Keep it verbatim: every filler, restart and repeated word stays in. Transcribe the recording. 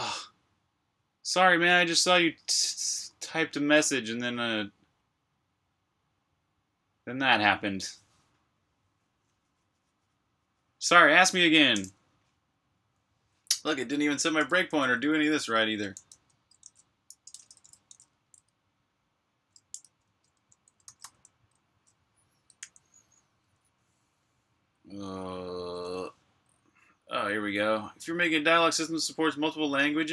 Oh. Sorry, man. I just saw you t t typed a message and then uh, then that happened. Sorry, ask me again. Look, it didn't even set my breakpoint or do any of this right either. Uh, oh, here we go. If you're making a dialogue system that supports multiple languages,